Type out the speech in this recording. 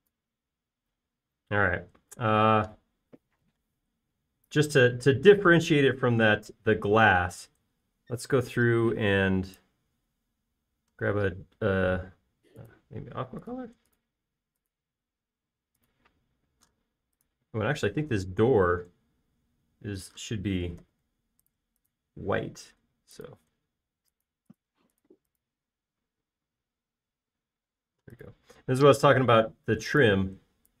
All right. Just to differentiate it from the glass, let's go through and grab a maybe aqua color. Oh, and actually, I think this door should be white. So there we go. This is what I was talking about, the trim.